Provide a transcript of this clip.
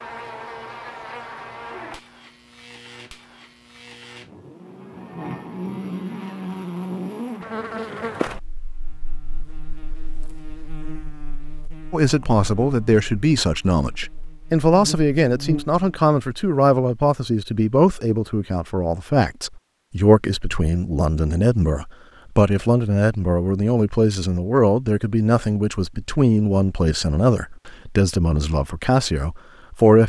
Is it possible that there should be such knowledge? In philosophy, again, it seems not uncommon for two rival hypotheses to be both able to account for all the facts. York is between London and Edinburgh. But if London and Edinburgh were the only places in the world, there could be nothing which was between one place and another. Desdemona's love for Cassio, for if